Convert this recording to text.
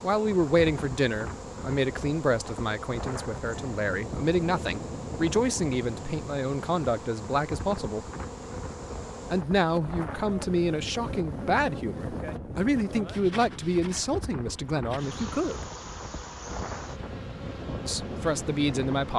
While we were waiting for dinner, I made a clean breast of my acquaintance with her to Larry, omitting nothing, rejoicing even to paint my own conduct as black as possible. And now you come to me in a shocking bad humor. I really think you would like to be insulting Mr. Glenarm if you could. Thrust the beads into my pocket.